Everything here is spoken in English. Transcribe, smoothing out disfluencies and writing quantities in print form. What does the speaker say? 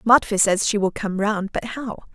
Matve says she will come round, but how?